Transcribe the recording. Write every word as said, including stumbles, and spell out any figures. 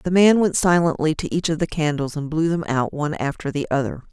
The man went silently to each of the candles and blew them out one after the other.